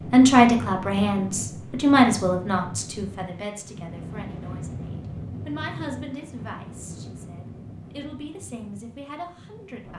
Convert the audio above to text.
and tried to clap her hands, but you might as well have knocked 2 feather beds together for any noise it made. "When my husband is vice," she said, "it will be the same as if we had 100